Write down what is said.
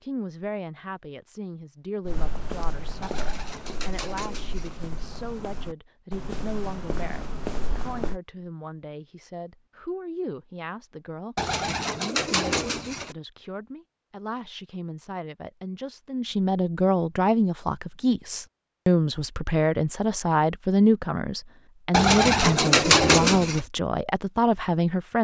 King was very unhappy at seeing his dearly loved daughter suffer, and at last she became so wretched that he could no longer bear it. Calling her to him one day, he said, "Who are you?" he asked the girl. "Can you tell me the magic soup that has cured me?" At last she came in sight of it, and just then she met a girl driving a flock of geese. Rooms was prepared and set aside for the newcomers, and the little princess was wild with joy at the thought of having her friends